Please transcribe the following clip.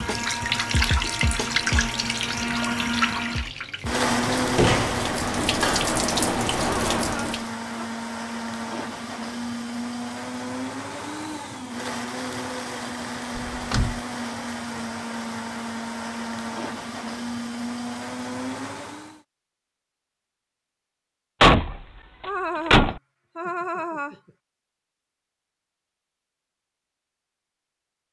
(no speech)